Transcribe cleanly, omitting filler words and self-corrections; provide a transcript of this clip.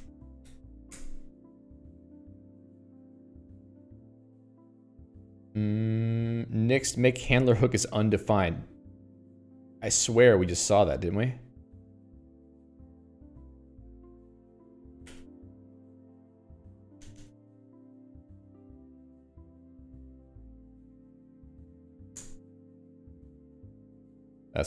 Next, make handler hook is undefined. I swear we just saw that, didn't we?